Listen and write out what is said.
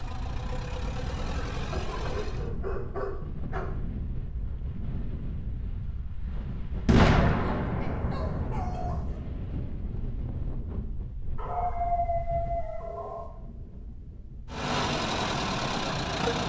(no speech)